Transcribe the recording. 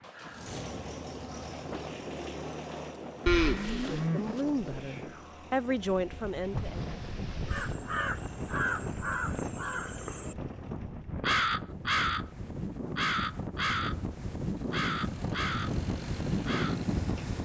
Makes them bloom better. Every joint from end to end.